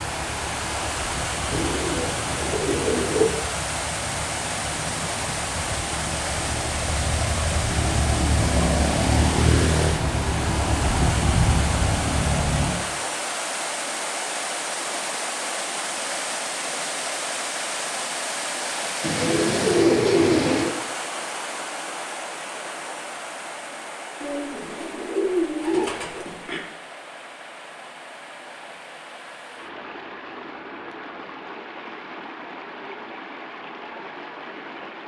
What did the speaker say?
(no speech)